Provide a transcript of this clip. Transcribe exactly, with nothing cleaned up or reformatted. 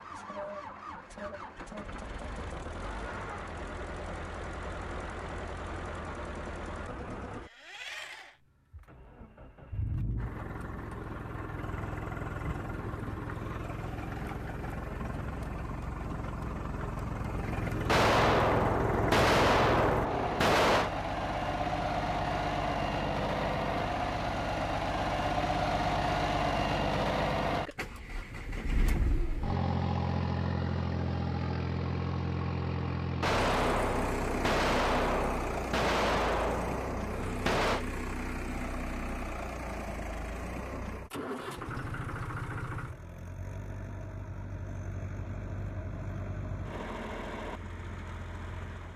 (no speech)